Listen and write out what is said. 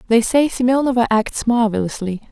They say Semyonova acts marvelously.